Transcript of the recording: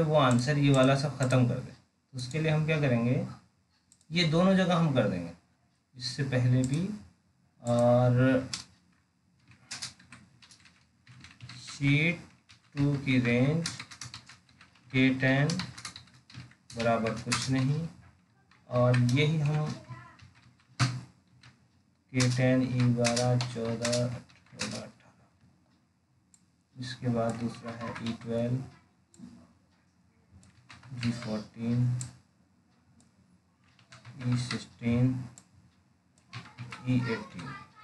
वो आंसर ये वाला सब ख़त्म कर दे। तो उसके लिए हम क्या करेंगे, ये दोनों जगह हम कर देंगे, इससे पहले भी और शीट 2 की रेंज K10 बराबर कुछ नहीं, और यही हम K10 E12 14 18 18, इसके बाद दूसरा है E12 G14 E16 E18।